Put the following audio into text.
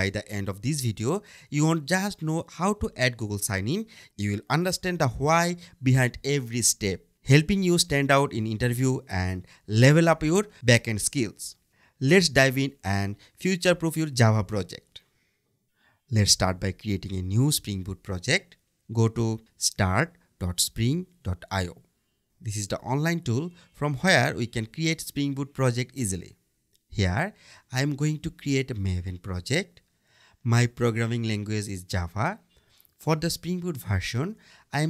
By the end of this video, you won't just know how to add Google Sign-in, you will understand the why behind every step, helping you stand out in interview and level up your backend skills. Let's dive in and future-proof your Java project. Let's start by creating a new Spring Boot project. Go to start.spring.io. This is the online tool from where we can create Spring Boot project easily. Here, I am going to create a Maven project. My programming language is Java. For the Spring Boot version, I am